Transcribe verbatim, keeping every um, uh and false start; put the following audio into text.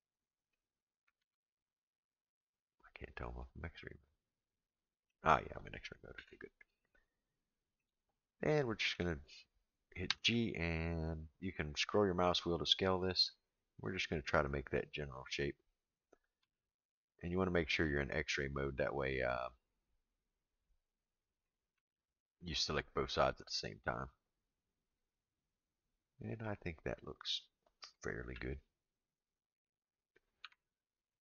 I can't tell if I'm X-ray. Ah, yeah, I'm in X-ray mode. Okay, good. And we're just going to hit G, and you can scroll your mouse wheel to scale this. We're just going to try to make that general shape. And you want to make sure you're in X-ray mode. That way uh, you select both sides at the same time. And I think that looks fairly good.